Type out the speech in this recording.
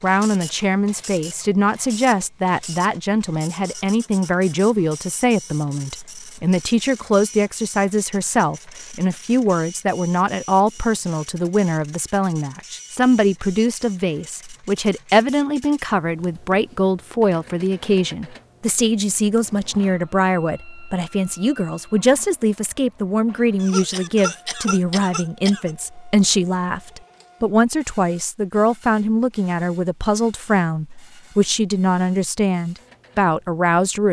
frown on the chairman's face did not suggest that that gentleman had anything very jovial to say at the moment, and the teacher closed the exercises herself in a few words that were not at all personal to the winner of the spelling match. Somebody produced a vase, which had evidently been covered with bright gold foil for the occasion. The stage, you see, goes much nearer to Briarwood, but I fancy you girls would just as lief escape the warm greeting we usually give to the arriving infants, and she laughed. But once or twice the girl found him looking at her with a puzzled frown, which she did not understand. Bout aroused Ruth.